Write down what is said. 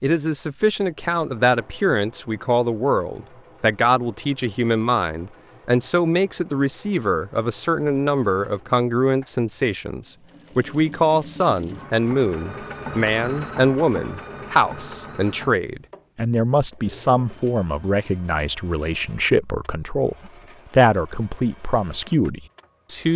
It is a sufficient account of that appearance we call the world, that God will teach a human mind, and so makes it the receiver of a certain number of congruent sensations, which we call sun and moon, man and woman, house and trade. And there must be some form of recognized relationship or control, that or complete promiscuity.